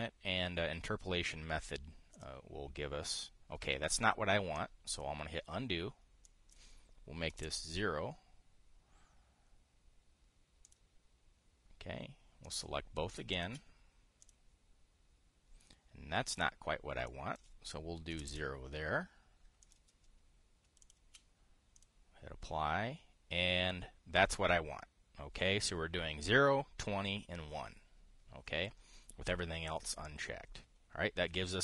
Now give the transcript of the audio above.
and interpolation method will give us. Okay, that's not what I want, so I'm going to hit undo. We'll make this 0. Okay, we'll select both again. And that's not quite what I want, so we'll do 0 there. Hit apply, and that's what I want. Okay, so we're doing 0, 20, and 1. Okay, with everything else unchecked. All right, that gives us